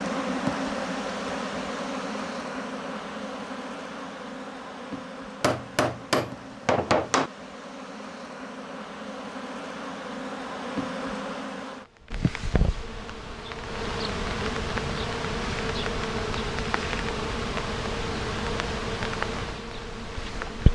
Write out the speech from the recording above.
(no speech)